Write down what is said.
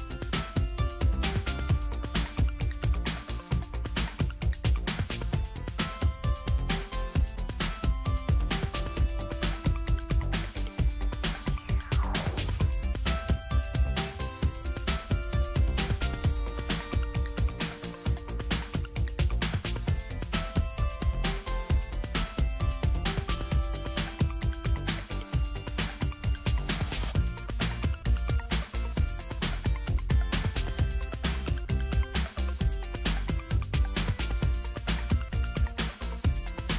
(no speech)